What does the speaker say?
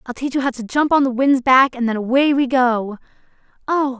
I'll teach you how to jump on the wind's back, and then away we go. Oh,